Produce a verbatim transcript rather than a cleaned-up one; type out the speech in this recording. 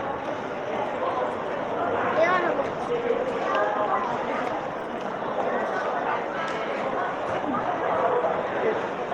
(no speech)